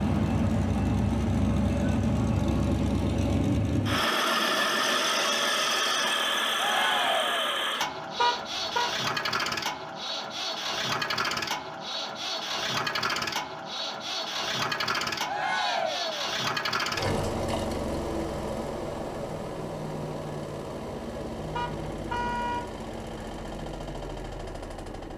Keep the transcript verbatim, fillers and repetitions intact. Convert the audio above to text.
(no speech)